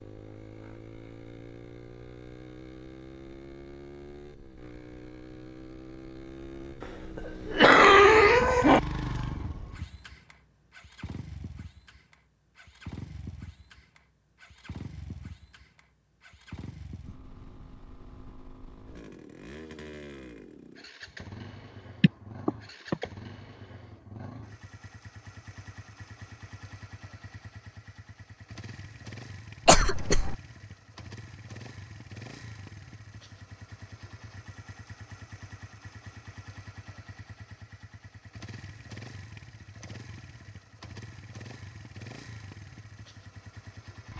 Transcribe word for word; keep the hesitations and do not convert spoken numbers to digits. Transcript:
(no speech)